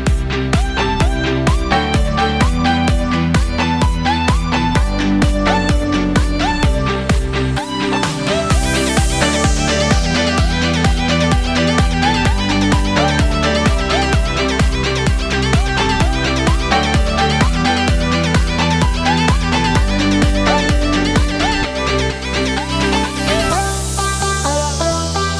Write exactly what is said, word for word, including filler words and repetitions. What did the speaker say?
(no speech)